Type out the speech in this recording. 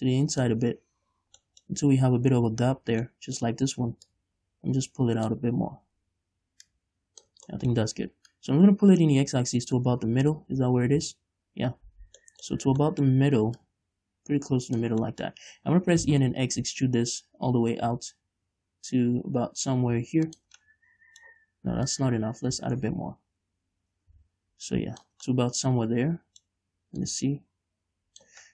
to the inside a bit until we have a bit of a gap there, just like this one, and just pull it out a bit more. I think that's good. So I'm going to pull it in the x-axis to about the middle. Is that where it is? Yeah. So to about the middle, pretty close to the middle like that. I'm going to press E and then X, extrude this all the way out to about somewhere here. No, that's not enough. Let's add a bit more. So yeah, to about somewhere there. Let's see.